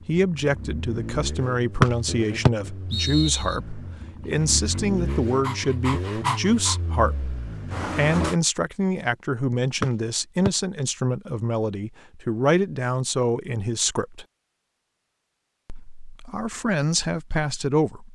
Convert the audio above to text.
He objected to the customary pronunciation of Jew's harp, insisting that the word should be juice harp, and instructing the actor who mentioned this innocent instrument of melody to write it down so in his script. Our friends have passed it over,